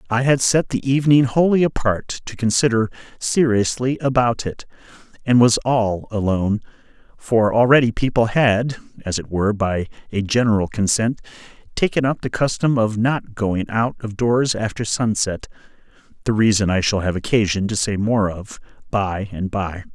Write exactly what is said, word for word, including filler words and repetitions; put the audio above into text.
I had set the evening wholly apart to consider seriously about it, and was all alone, for already people had, as it were by a general consent, taken up the custom of not going out of doors after sunset, the reason I shall have occasion to say more of by and by.